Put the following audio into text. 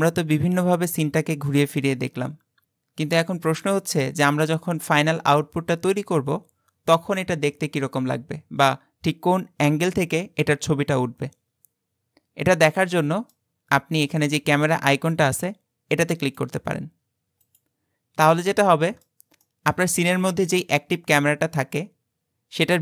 আমরা তো বিভিন্নভাবে সিনটাকে ঘুরিয়ে ফিরিয়ে দেখলাম, কিন্তু এখন প্রশ্ন হচ্ছে যে আমরা যখন ফাইনাল আউটপুটটা তৈরি করব তখন এটা দেখতে কীরকম লাগবে বা ঠিক কোন অ্যাঙ্গেল থেকে এটার ছবিটা উঠবে। এটা দেখার জন্য আপনি এখানে যে ক্যামেরা আইকনটা আছে এটাতে ক্লিক করতে পারেন। তাহলে যেটা হবে, আপনার সিনের মধ্যে যেই অ্যাক্টিভ ক্যামেরাটা থাকে সেটার